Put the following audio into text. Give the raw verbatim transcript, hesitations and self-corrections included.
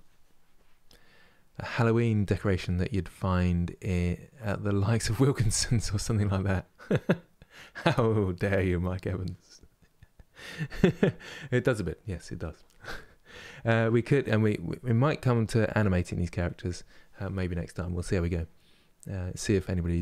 a Halloween decoration that you'd find at the likes of Wilkinson's or something like that. How dare you, Mike Evans? It does a bit, yes, it does. Uh, we could, and we we might come to animating these characters uh, maybe next time. We'll see how we go. Uh, see if anybody